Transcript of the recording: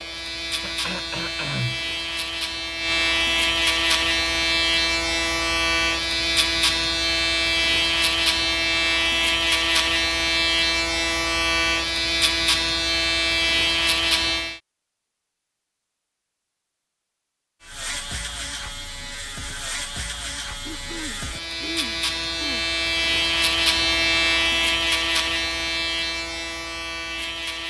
(no speech)